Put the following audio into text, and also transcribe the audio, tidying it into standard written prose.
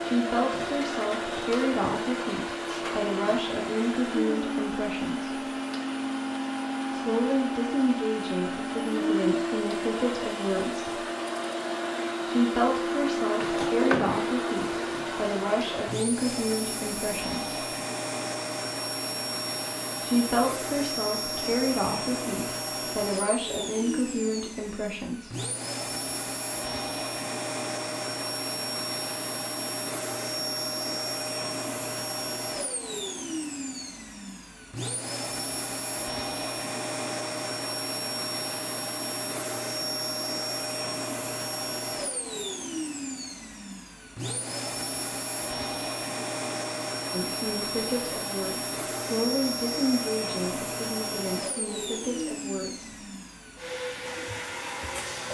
She felt herself carried off her feet by the rush of incoherent impressions. Slowly disengaging a significance from the thicket of words. She felt herself carried off her feet by the rush of incoherent impressions. She felt herself carried off her feet by the rush of incoherent impressions. From the thicket of words, slowly disengaging a significance from the thicket of words.